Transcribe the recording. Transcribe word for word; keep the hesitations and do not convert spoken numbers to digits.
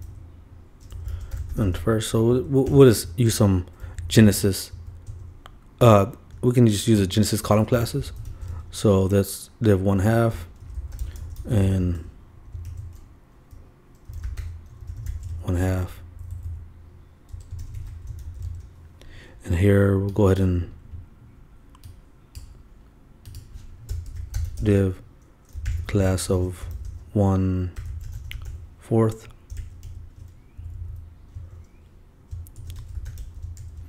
And first, so we'll just use some Genesis. Uh, we can just use the Genesis column classes. So that's div one half and one half. And here we'll go ahead and div class of one fourth.